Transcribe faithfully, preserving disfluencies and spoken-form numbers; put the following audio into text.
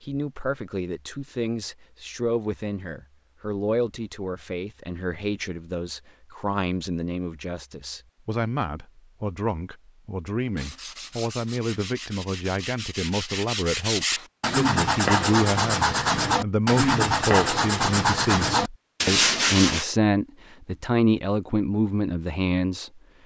He knew perfectly that two things strove within her, her loyalty to her faith and her hatred of those crimes in the name of justice. Was I mad, or drunk, or dreaming, or was I merely the victim of a gigantic and most elaborate hope? Suddenly she withdrew her hand, and the motion of thought seemed to me to cease. In assent, the tiny eloquent movement of the hands,